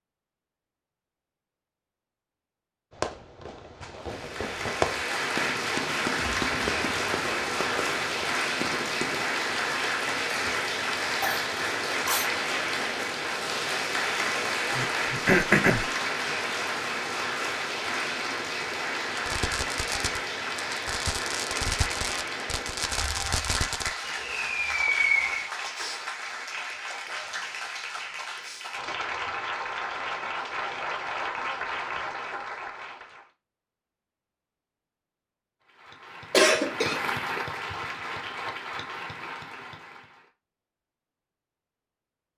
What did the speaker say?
(no speech)